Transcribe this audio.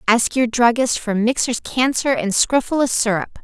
Ask your druggist for Mixer's Cancer and Scrofulous Syrup.